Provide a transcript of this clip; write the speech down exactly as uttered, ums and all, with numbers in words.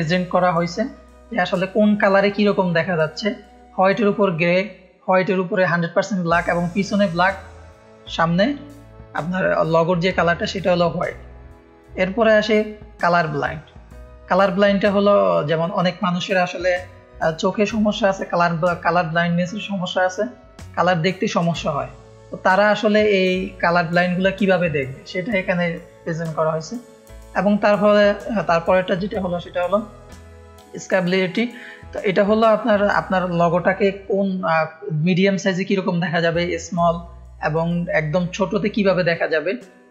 Present করা হয়েছে যে আসলে কোন কালারে কীরকম দেখা যাচ্ছে। হোয়াইটের উপর গ্রে, হোয়াইটের উপরে হান্ড্রেড পার্সেন্ট ব্ল্যাক এবং পিছনে ব্ল্যাক, সামনে আপনার লগোর যে কালারটা সেটা হলো হোয়াইট। এরপরে আসে কালার ব্লাইন্ড। কালার ব্লাইন্ডটা হলো যেমন অনেক মানুষের আসলে চোখে সমস্যা আছে, কালার কালার ব্লাইন্ডনেসের সমস্যা আছে, কালার দেখতে সমস্যা হয়, তো তারা আসলে এই কালার ব্লাইন্ডগুলো কিভাবে দেখবে সেটা এখানে প্রেজেন্ট করা হয়েছে। এবং তারপরে তারপরেটা যেটা হলো সেটা হলো স্কেলেবিলিটি। তো এটা হলো আপনার আপনার লগোটাকে কোন মিডিয়াম সাইজে কীরকম দেখা যাবে, স্মল এবং একদম ছোটতে কিভাবে দেখা যাবে